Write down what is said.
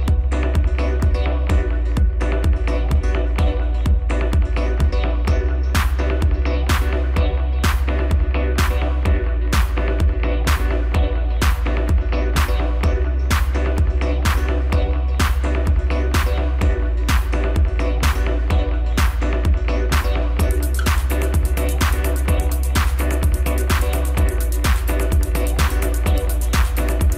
(no speech)